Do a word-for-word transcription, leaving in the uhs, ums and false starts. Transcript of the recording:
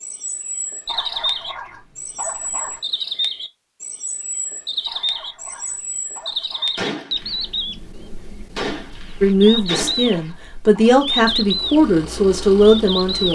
Remove the skin, but the elk have to be quartered so as to load them onto a